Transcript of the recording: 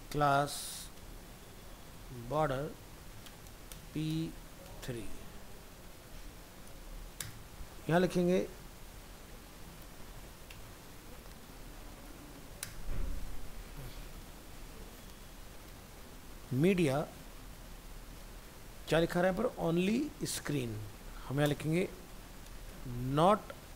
class border P3, यहाँ लिखेंगे media, क्या लिखा रहा है पर ओनली स्क्रीन, हम यहाँ लिखेंगे नॉट